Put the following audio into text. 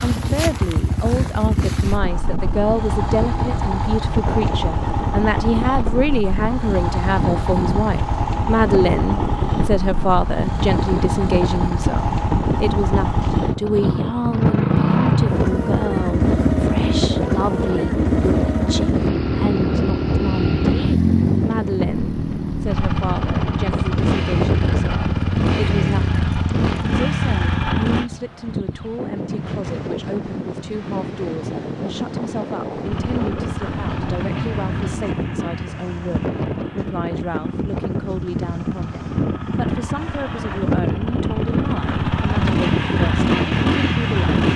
And thirdly, old Arthur surmised that the girl was a delicate and beautiful creature, and that he had really a hankering to have her for his wife. "Madeline," said her father, gently disengaging himself, "it was nothing to a young and beautiful girl, fresh, lovely, bewitching, and not 19. "Madeline," said her father, gently disengaging himself, "it was nothing." So saying, William slipped into a tall, empty closet which opened with 2 half doors, and shut himself up, intending to slip out directly Ralph was safe inside his own room, replied Ralph, looking coldly down upon him. "But for some purpose of your own, you told a lie, and that is what you first did.